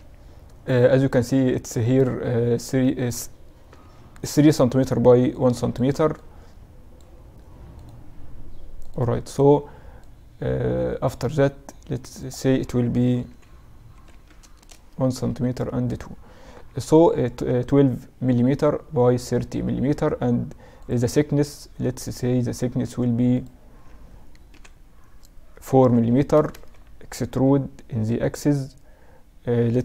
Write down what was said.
As you can see, it's here 3 centimeter by 1 centimeter. Alright, so after that, let's say it will be 1 centimeter and 2. So 12 millimeter by 30 millimeter, and the thickness, let's say the thickness will be 4 millimeter. Extrude in the axis.